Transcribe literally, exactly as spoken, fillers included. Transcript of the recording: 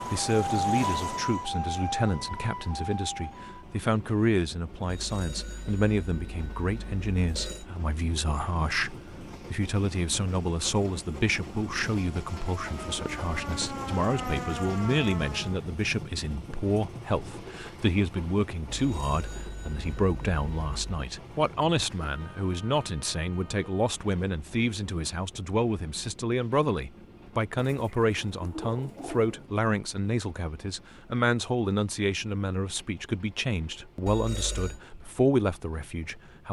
They served as leaders of troops and as lieutenants and captains of industry. They found careers in applied science, and many of them became great engineers. My views are harsh. The futility of so noble a soul as the bishop will show you the compulsion for such harshness. Tomorrow's papers will merely mention that the bishop is in poor health, that he has been working too hard, and that he broke down last night. What honest man, who is not insane, would take lost women and thieves into his house to dwell with him sisterly and brotherly? By cunning operations on tongue, throat, larynx, and nasal cavities, a man's whole enunciation and manner of speech could be changed, well understood, before we left the refuge,